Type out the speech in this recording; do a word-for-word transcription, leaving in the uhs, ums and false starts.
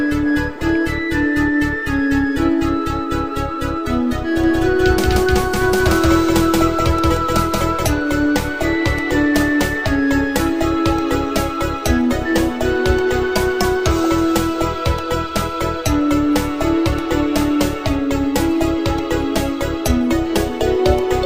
(no speech)